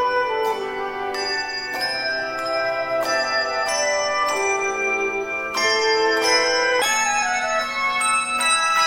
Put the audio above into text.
(no speech)